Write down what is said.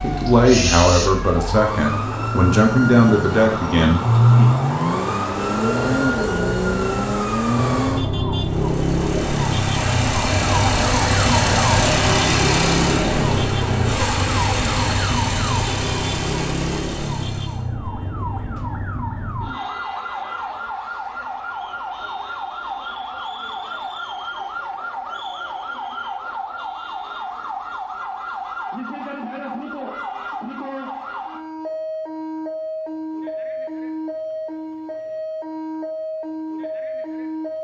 Late, however, but a second. When jumping down to the deck again,